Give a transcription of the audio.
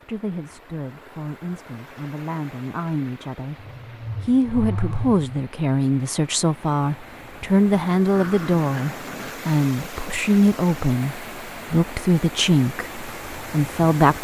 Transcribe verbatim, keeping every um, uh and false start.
After they had stood for an instant on the landing eyeing each other, he who had proposed their carrying the search so far turned the handle of the door and, pushing it open, looked through the chink and fell back